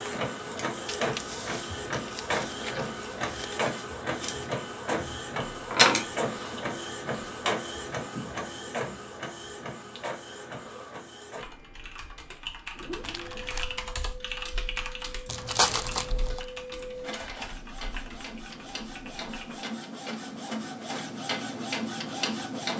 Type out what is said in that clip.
(no speech)